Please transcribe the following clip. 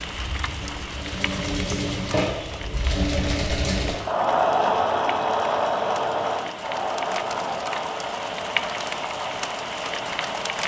(no speech)